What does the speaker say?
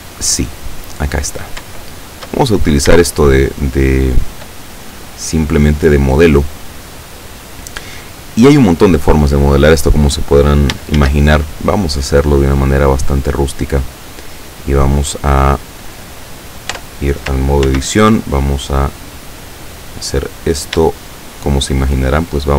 Sí, acá está. Vamos a utilizar esto simplemente de modelo. Y hay un montón de formas de modelar esto, como se podrán imaginar. Vamos a hacerlo de una manera bastante rústica. Y vamos a ir al modo edición. Vamos a hacer esto, como se imaginarán, pues vamos